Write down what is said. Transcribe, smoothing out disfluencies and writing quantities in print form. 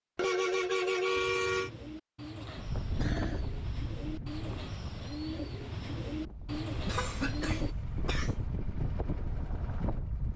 (no speech)